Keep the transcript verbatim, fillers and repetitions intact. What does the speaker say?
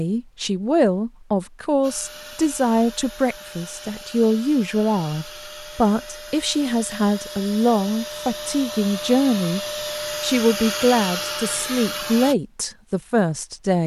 She will, of course, desire to breakfast at your usual hour, but if she has had a long, fatiguing journey, she will be glad to sleep late the first day.